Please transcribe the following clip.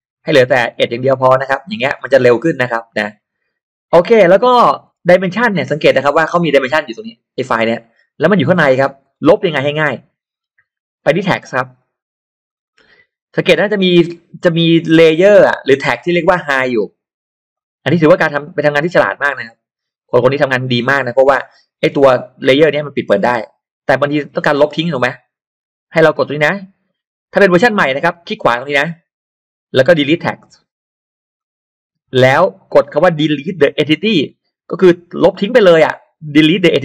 ให้เหลือแต่ edge อย่างเดียวพอนะครับอย่างเงี้ยมันจะเร็วขึ้นนะครับนะโอเคแล้วก็ dimension เนี่ยสังเกตนะครับว่าเขามี dimension อยู่ตรงนี้ไฟล์เนี่ยแล้วมันอยู่ข้างในครับลบยังไงให้ง่ายไปที่ tags ครับสังเกตว่าจะมีเลเยอร์หรือ tag ที่เรียกว่า high อยู่อันนี้ถือว่าการไปทำงานที่ฉลาดมากนะครับคนนี้ทำงานดีมากนะเพราะว่าไอตัวเลเยอร์นี้มันปิดเปิดได้แต่บางทีต้องการลบทิ้งถูกไหมให้เรากดตรงนี้นะถ้าเป็นเวอร์ชันใหม่นะครับคลิกขวาตรงนี้นะแล้วก็ delete tag แล้วกดคำว่า delete the entity ก็คือลบทิ้งไปเลยdelete the entity